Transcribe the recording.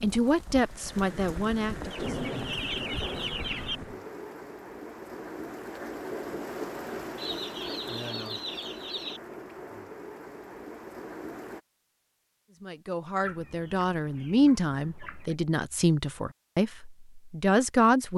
Into what depths might that one act of despair? Might go hard with their daughter in the meantime, they did not seem to forget life. Does God's will